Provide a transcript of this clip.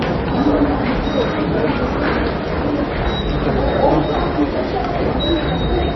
(no speech)